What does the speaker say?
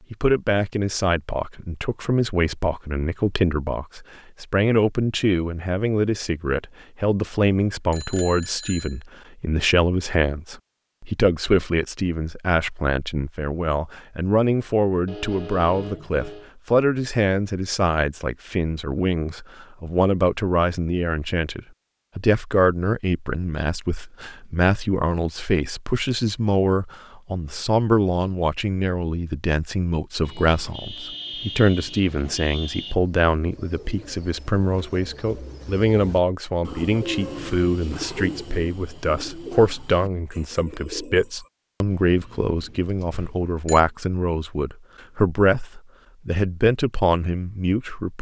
He put it back in his side pocket and took from his waist pocket a nickel tinderbox, sprang it open too, and having lit his cigarette, held the flaming spunk towards Stephen in the shell of his hands. He tugged swiftly at Stephen's ash plant in farewell, and running forward to a brow of the cliff, fluttered his hands at his sides like fins or wings of one about to rise in the air enchanted. A deaf gardener apron masked with Matthew Arnold's face pushes his mower on the sombre lawn, watching narrowly the dancing motes of grass halms. He turned to Stephen, saying as he pulled down neatly the peaks of his primrose waistcoat, "Living in a bog swamp, eating cheap food, and the streets paved with dust, horse dung and consumptive spits, on grave clothes giving off an odor of wax and rosewood." Her breath that had bent upon him, mute,